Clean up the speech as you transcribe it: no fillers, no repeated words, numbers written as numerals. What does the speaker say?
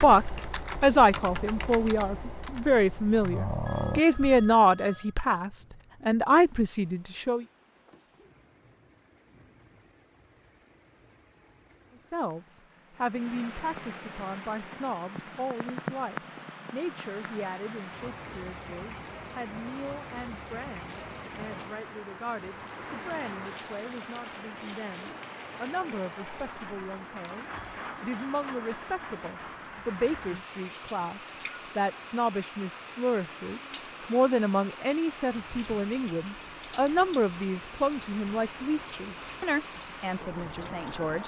Buck, as I call him, for we are very familiar, gave me a nod as he passed, and I proceeded to show yourselves, having been practiced upon by snobs all his life. Nature, he added in Shakespeare's words, had meal and bran, and rightly regarded, the bran in which way was not to be condemned. A number of respectable young fellows. It is among the respectable, the Baker Street class, that snobbishness flourishes, more than among any set of people in England. A number of these clung to him like leeches. "Dinner," answered Mr. St. George,